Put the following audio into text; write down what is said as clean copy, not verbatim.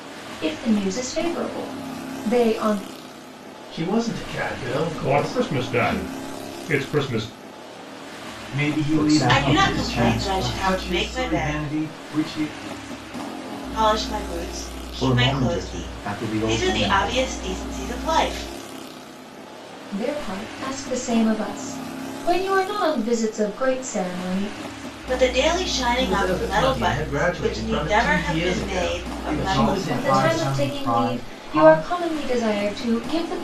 if the news is favorable. She wasn't a cat girl, of course. On Christmas Day. It's Christmas. Maybe you leave. I do not complain that I should have to make my bed, polish my boots, keep my clothes neat. These are the obvious decencies of life. Their part ask the same of us, when you are not on visits of great ceremony. But the daily shining up of metal buttons, which need never have been made of metal. At the time of taking leave, you are commonly desired to give the